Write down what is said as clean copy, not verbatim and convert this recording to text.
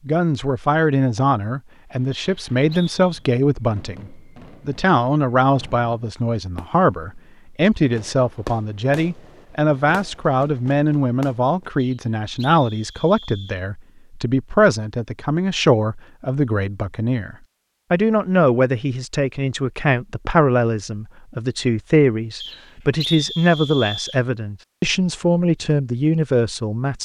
Guns were fired in his honor, and the ships made themselves gay with bunting. The town, aroused by all this noise in the harbor, emptied itself upon the jetty, and a vast crowd of men and women of all creeds and nationalities collected there to be present at the coming ashore of the great buccaneer. I do not know whether he has taken into account the parallelism of the two theories, but it is nevertheless evident. Physicians formerly termed the universal matter